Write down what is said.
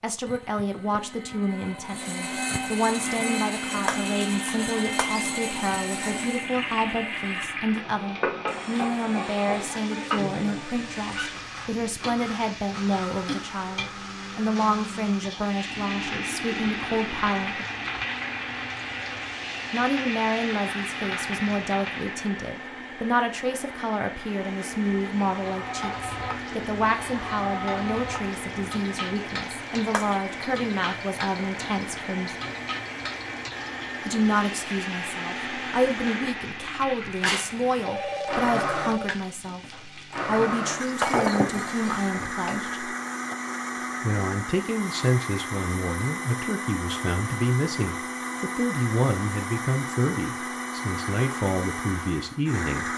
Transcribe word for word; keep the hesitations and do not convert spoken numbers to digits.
Esterbrook Elliott watched the two women intently. The one standing by the cot arrayed in simple yet costly apparel with her beautiful high-bred face, and the other, kneeling on the bare, sanded floor in her print dress, with her splendid head bent low over the child, and the long fringe of burnished lashes sweeping the cold pallor. Not even Marian Leslie's face was more delicately tinted, but not a trace of color appeared on the smooth, marble-like cheeks, yet the waxen pallor bore no trace of disease or weakness, and the large, curving mouth was of an intense crimson. I do not excuse myself. I have been weak and cowardly and disloyal, but I have conquered myself. I will be true to the woman to whom I am pledged. When on taking the census one morning, a turkey was found to be missing. The thirty-one had become thirty since nightfall the previous evening.